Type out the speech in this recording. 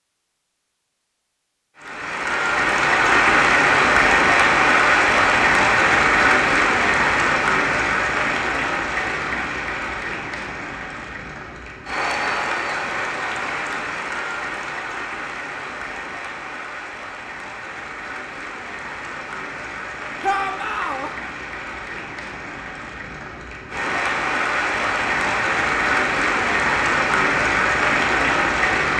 (no speech)